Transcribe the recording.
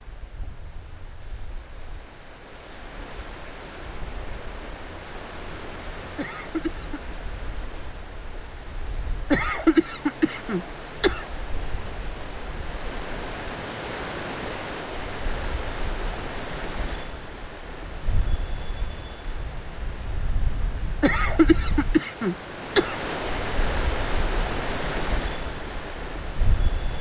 (no speech)